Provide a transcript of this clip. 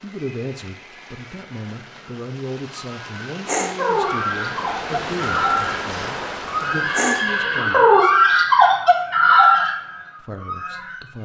He would have answered, but at that moment the run rolled itself from one corner of the studio, a door, of the craziest fireworks.